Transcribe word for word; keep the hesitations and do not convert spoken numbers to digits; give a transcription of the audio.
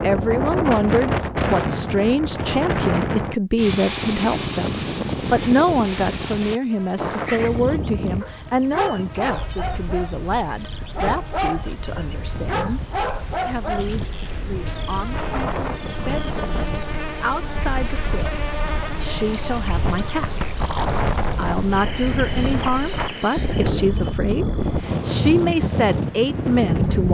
Everyone wondered what strange champion it could be that could help them, but no one got so near him as to say a word to him, and no one guessed it could be the lad. That's easy to understand. "Have leave to sleep on the Princess' bed to-night, outside the quilt. She shall have my cap. I'll not do her any harm, but if she's afraid, she may set eight men to